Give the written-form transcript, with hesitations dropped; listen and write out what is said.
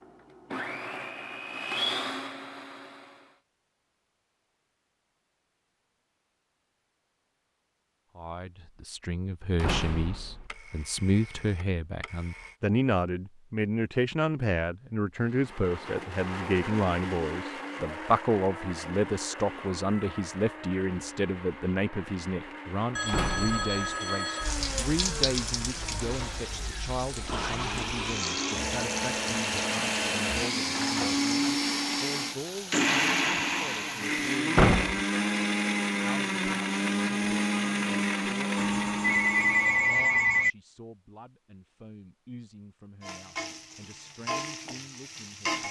Tied the string of her shimmies, and smoothed her hair back on. Then he nodded, made a notation on the pad, and returned to his post at the head of the gaping line of boys. The buckle of his leather stock was under his left ear instead of at the nape of his neck. Run in 3 days to race. 3 days in which to go and fetch the child of the unhappy women. The satisfaction of the heart and all the she saw blood and foam oozing from her mouth, and a strange thing look in her